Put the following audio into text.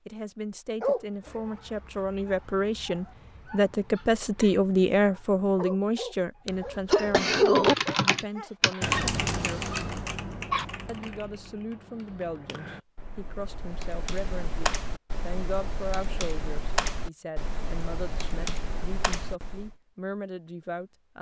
It has been stated in a former chapter on evaporation that the capacity of the air for holding moisture in a transparent form depends upon its temperature. But we got a salute from the Belgians. He crossed himself reverently. "Thank God for our soldiers," he said, and Mother de Smet, weeping softly, murmured a devout